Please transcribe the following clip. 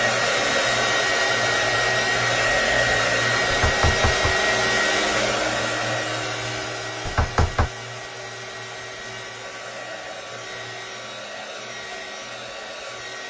(no speech)